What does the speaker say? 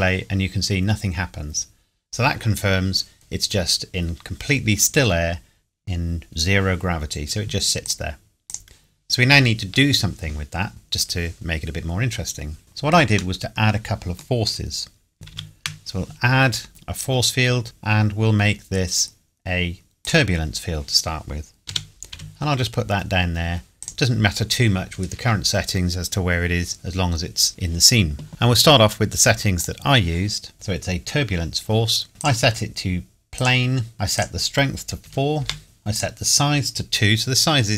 play, and you can see nothing happens. So that confirms it's just in completely still air in zero gravity, so it just sits there. So we now need to do something with that just to make it a bit more interesting. So what I did was to add a couple of forces. So we'll add a force field and we'll make this a turbulence field to start with. And I'll just put that down there. It doesn't matter too much with the current settings as to where it is, as long as it's in the scene. And we'll start off with the settings that I used. So it's a turbulence force. I set it to plane. I set the strength to 4. I set the size to 2, so the size